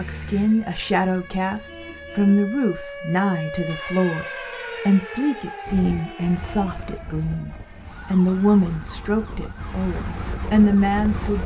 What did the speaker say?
Skin a shadow cast from the roof nigh to the floor, and sleek it seemed, and soft it gleamed, and the woman stroked it o'er, and the man stood